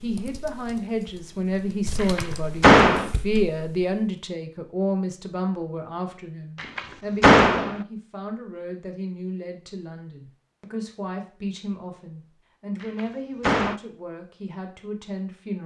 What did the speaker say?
He hid behind hedges whenever he saw anybody, for fear the Undertaker or Mr. Bumble were after him, and before long he found a road that he knew led to London. His wife beat him often, and whenever he was not at work he had to attend funerals.